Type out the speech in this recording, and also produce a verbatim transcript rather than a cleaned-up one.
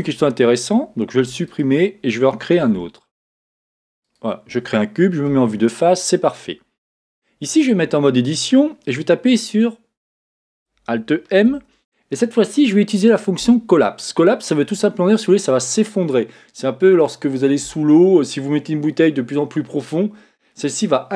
qui sont intéressants, donc je vais le supprimer et je vais en créer un autre. Voilà, je crée un cube, je me mets en vue de face, c'est parfait. Ici, je vais mettre en mode édition et je vais taper sur Alt M. Et cette fois-ci, je vais utiliser la fonction collapse. Collapse, ça veut tout simplement dire, si vous voulez, ça va s'effondrer. C'est un peu lorsque vous allez sous l'eau, si vous mettez une bouteille de plus en plus profond, celle-ci va